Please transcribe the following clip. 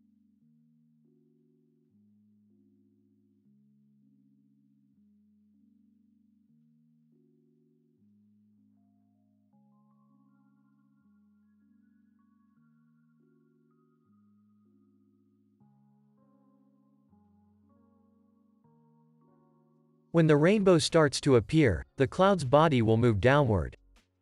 When the rainbow starts to appear, the cloud's body will move downward.